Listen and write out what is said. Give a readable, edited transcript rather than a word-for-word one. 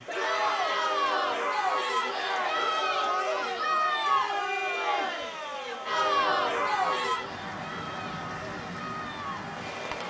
(no speech)